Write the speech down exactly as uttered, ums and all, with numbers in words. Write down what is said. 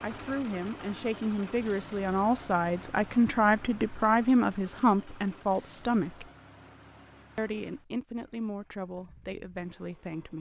I threw him, and shaking him vigorously on all sides, I contrived to deprive him of his hump and false stomach. And infinitely more trouble, they eventually thanked me.